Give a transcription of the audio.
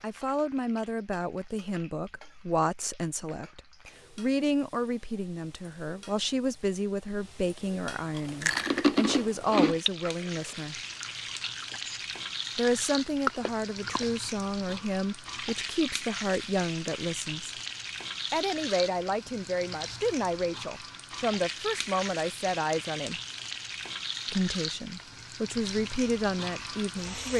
I followed my mother about with the hymn book, Watts and Select, reading or repeating them to her while she was busy with her baking or ironing, and she was always a willing listener. There is something at the heart of a true song or hymn which keeps the heart young that listens. At any rate, I liked him very much, didn't I, Rachel? From the first moment I set eyes on him. Incantation, which was repeated on that evening to